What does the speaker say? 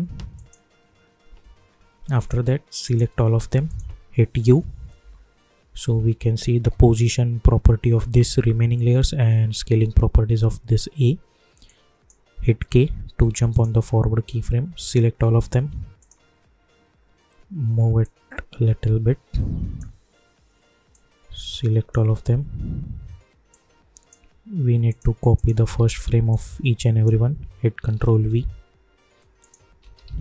After that, select all of them, hit U. So we can see the position property of this remaining layers and scaling properties of this A. Hit K to jump on the forward keyframe, select all of them, move it a little bit, select all of them. We need to copy the first frame of each and every one, hit Ctrl V.